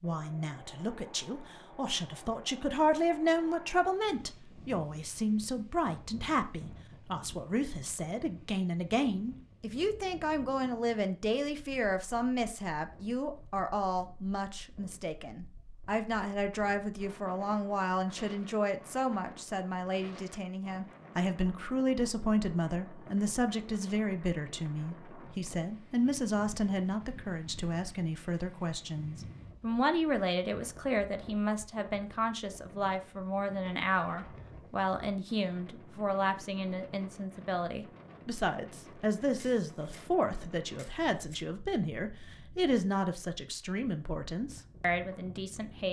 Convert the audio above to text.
Why, now to look at you, I should have thought you could hardly have known what trouble meant. You always seem so bright and happy. That's what Ruth has said again and again. If you think I'm going to live in daily fear of some mishap, you are all much mistaken. I've not had a drive with you for a long while and should enjoy it so much, said my lady, detaining him. I have been cruelly disappointed, Mother, and the subject is very bitter to me, he said, and Mrs. Austen had not the courage to ask any further questions. From what he related, it was clear that he must have been conscious of life for more than an hour, while inhumed, before lapsing into insensibility. Besides, as this is the 4th that you have had since you have been here, it is not of such extreme importance. With indecent haste.